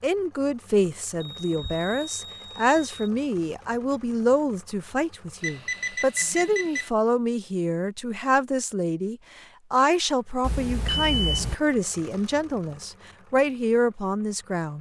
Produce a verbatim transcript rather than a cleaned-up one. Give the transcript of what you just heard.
"In good faith," said Bleoberis. "As for me, I will be loath to fight with you. But sithen ye follow me here to have this lady, I shall proffer you kindness, courtesy, and gentleness, right here upon this ground.